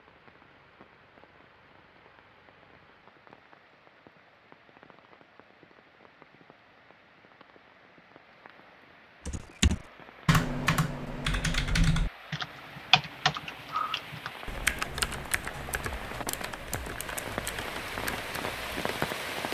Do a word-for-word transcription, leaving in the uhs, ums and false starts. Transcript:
(no speech)